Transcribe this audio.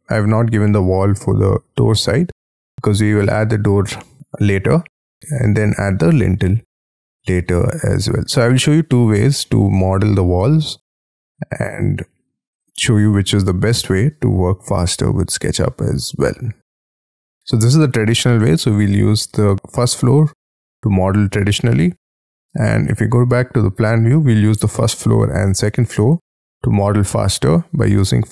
I have not given the wall for the door side because we will add the door later and then add the lintel later as well. So I will show you two ways to model the walls and show you which is the best way to work faster with SketchUp as well. So this is the traditional way. So we'll use the first floor to model traditionally. And if we go back to the plan view, we'll use the first floor and second floor to model faster by using